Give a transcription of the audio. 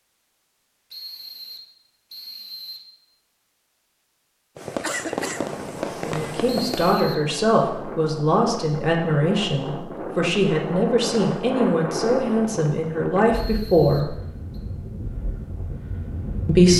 The king's daughter herself was lost in admiration, for she had never seen anyone so handsome in her life before. Besides,